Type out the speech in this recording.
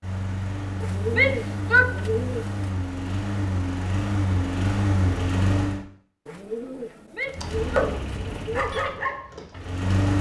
(no speech)